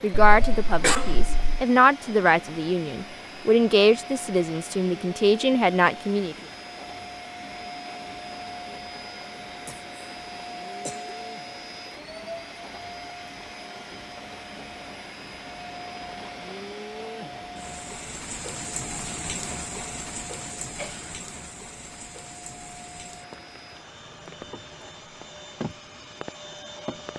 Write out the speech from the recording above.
regard to the public peace, if not to the rights of the Union, would engage the citizens to whom the contagion had not communicated.